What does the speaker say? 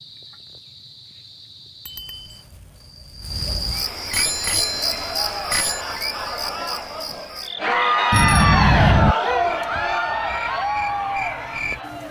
(no speech)